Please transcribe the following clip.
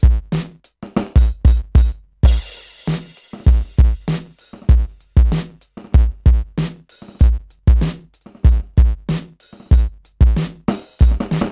(no speech)